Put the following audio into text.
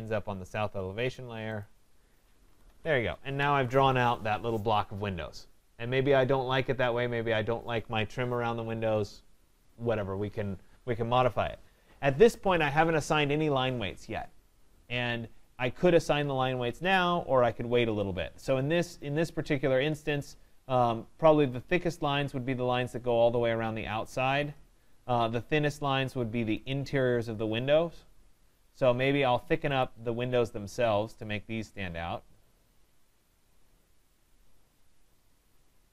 ends up on the south elevation layer. There you go. And now I've drawn out that little block of windows. And maybe I don't like it that way. Maybe I don't like my trim around the windows. Whatever, we can modify it. At this point, I haven't assigned any line weights yet. And I could assign the line weights now, or I could wait a little bit. So in this particular instance, probably the thickest lines would be the lines that go all the way around the outside. The thinnest lines would be the interiors of the windows. So maybe I'll thicken up the windows themselves to make these stand out.